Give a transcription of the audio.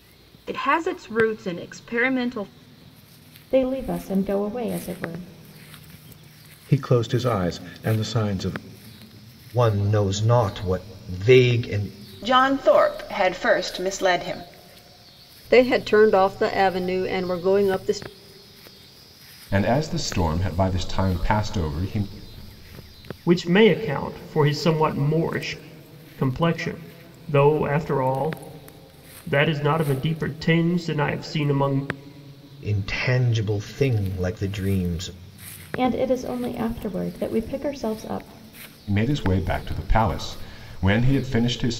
It has its roots in experimental... They leave us and go away, as it were. He closed his eyes, and the signs of... One knows not what vague and... John Thorpe had first misled him. They had turned off the avenue and were going up the street. And as the storm had by this time passed over, he... Which may account for his somewhat Moorish complexion, though, after all, that is not of a deeper tinge than I have seen among... Intangible thing like the dreams. And it is only afterward that we pick ourselves up. He made his way back to the palace. When he had finished his